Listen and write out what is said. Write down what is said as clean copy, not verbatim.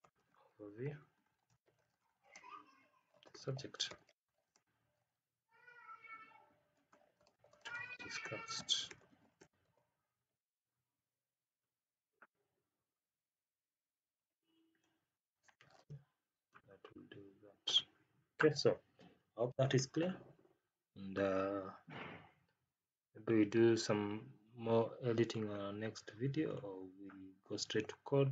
così, subject discussed. That will do that. Okay, so I hope that is clear, and maybe we do some more editing on our next video, or we'll go straight to code.